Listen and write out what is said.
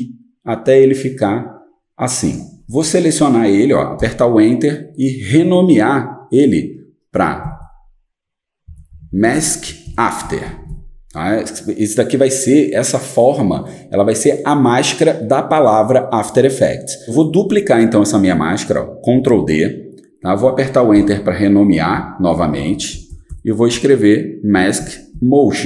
até ele ficar assim. Vou selecionar ele, ó, apertar o Enter e renomear ele para Mask After. Tá? Isso daqui vai ser, essa forma, ela vai ser a máscara da palavra After Effects. Eu vou duplicar então essa minha máscara, ó, Ctrl D, tá? Vou apertar o Enter para renomear novamente e vou escrever Mask Motion.